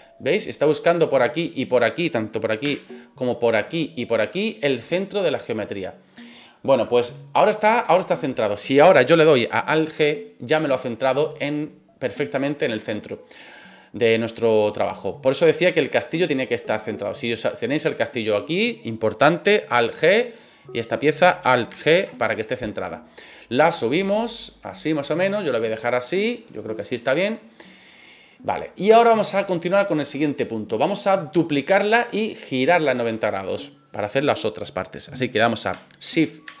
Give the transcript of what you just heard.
¿Veis? Está buscando por aquí y por aquí, tanto por aquí como por aquí y por aquí, el centro de la geometría. Bueno, pues ahora está centrado. Si ahora yo le doy a Alt-G, ya me lo ha centrado perfectamente en el centro de nuestro trabajo. Por eso decía que el castillo tiene que estar centrado. Si tenéis el castillo aquí, importante, Alt-G, y esta pieza Alt-G para que esté centrada. La subimos, así más o menos, yo la voy a dejar así, yo creo que así está bien. Vale, y ahora vamos a continuar con el siguiente punto. Vamos a duplicarla y girarla en 90 grados para hacer las otras partes. Así que damos a Shift